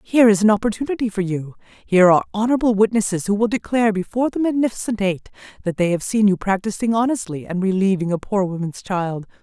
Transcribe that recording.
Here is an opportunity for you. Here are honorable witnesses who will declare before the magnificent 8 that they have seen you practicing honestly and relieving a poor woman's child